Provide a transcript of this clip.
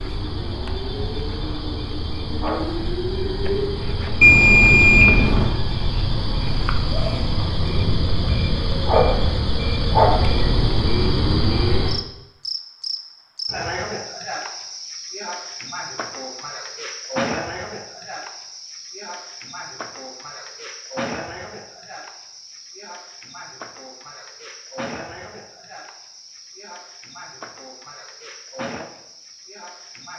(no speech)